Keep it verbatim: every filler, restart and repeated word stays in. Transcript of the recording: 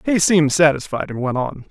He seemed satisfied and went on.